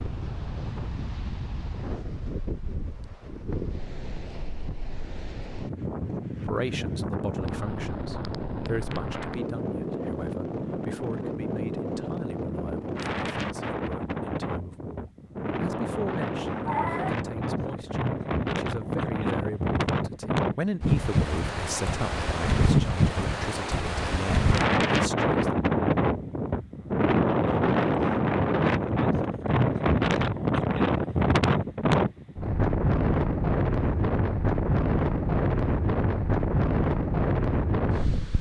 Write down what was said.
Operations and the bodily functions. There is much to be done yet, however, before it can be made entirely reliable for defensive work in time of war. As before mentioned, the air contains moisture, which is a very variable quantity. When an ether wave is set up by a discharge of electricity into the air, it strikes the